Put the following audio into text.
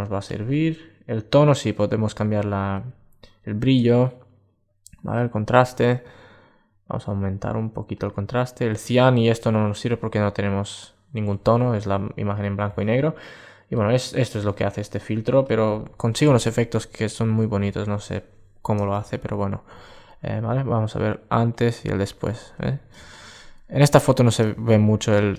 nos va a servir. El tono sí, podemos cambiar el brillo, ¿vale? El contraste. Vamos a aumentar un poquito el contraste. El cian y esto no nos sirve porque no tenemos ningún tono, es la imagen en blanco y negro. Y bueno, esto es lo que hace este filtro, pero consigue unos efectos que son muy bonitos. No sé cómo lo hace, pero bueno. Vale, vamos a ver antes y el después. En esta foto no se ve mucho el